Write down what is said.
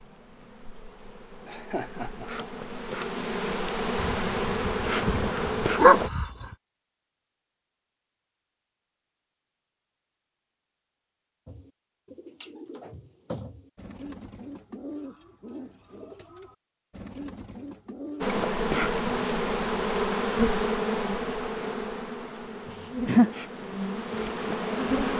(no speech)